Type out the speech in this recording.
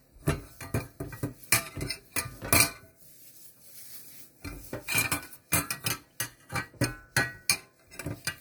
(no speech)